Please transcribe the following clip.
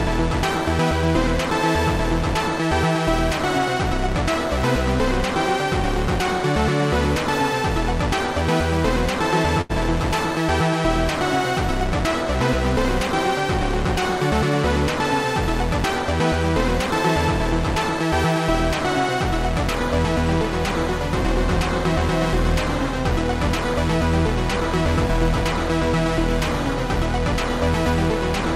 (no speech)